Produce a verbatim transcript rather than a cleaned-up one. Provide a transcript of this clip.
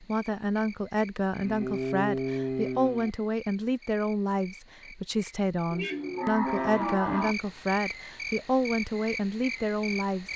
Mother and Uncle Edgar and Uncle Fred, they all went away and lived their own lives, but she stayed on. And Uncle Edgar and Uncle Fred, they all went away and lived their own lives,